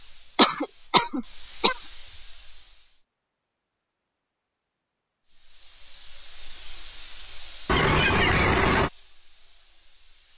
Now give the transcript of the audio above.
(no speech)